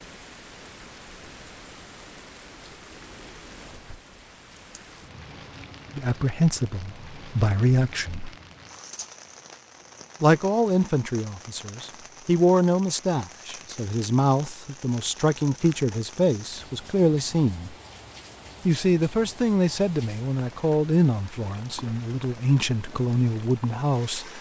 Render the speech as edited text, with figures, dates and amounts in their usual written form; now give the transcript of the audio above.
Apprehensible by reaction. Like all infantry officers, he wore no moustache, so that his mouth, the most striking feature of his face, was clearly seen. You see, the first thing they said to me when I called in on Florence in the little ancient colonial wooden house